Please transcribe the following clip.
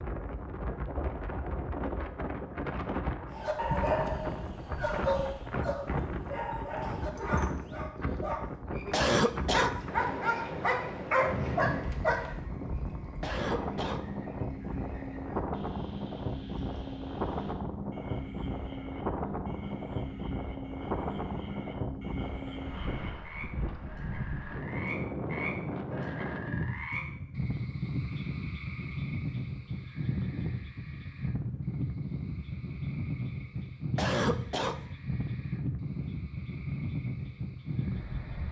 (no speech)